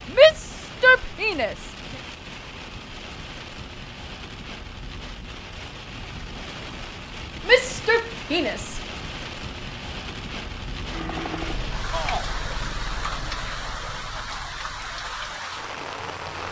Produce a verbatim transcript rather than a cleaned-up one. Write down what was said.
Mister Penis! Mister Penis!